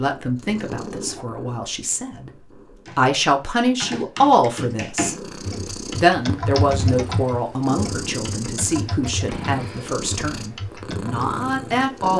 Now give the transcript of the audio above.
Let them think about this for a while, she said. I shall punish you all for this. Then there was no quarrel among her children to see who should have the first turn. Not at all.